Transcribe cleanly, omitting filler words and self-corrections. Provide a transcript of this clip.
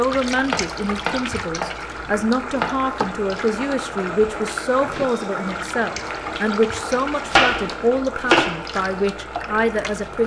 so romantic in his principles as not to hearken to a casuistry which was so plausible in itself, and which so much flattered all the passion by which, either as a